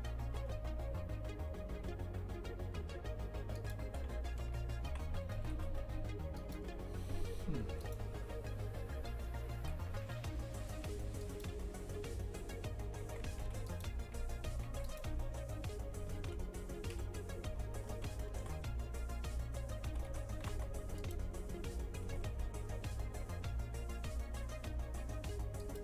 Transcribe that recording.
(no speech)